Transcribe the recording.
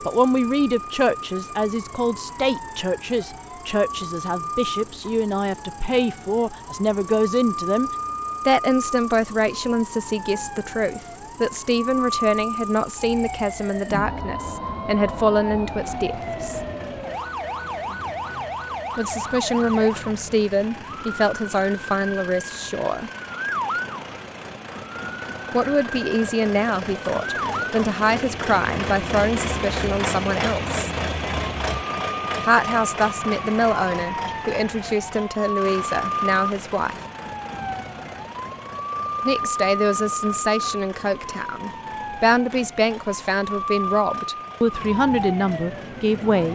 But when we read of churches as is called state churches, churches as have bishops you and I have to pay for, as never goes into them. That instant both Rachel and Sissy guessed the truth, that Stephen returning had not seen the chasm in the darkness, and had fallen into its depths. With suspicion removed from Stephen, he felt his own final arrest sure. What would be easier now, he thought, than to hide his crime by throwing suspicion on someone else? Harthouse thus met the mill owner, who introduced him to Louisa, now his wife. Next day there was a sensation in Coketown. Bounderby's bank was found to have been robbed. 300 in number gave way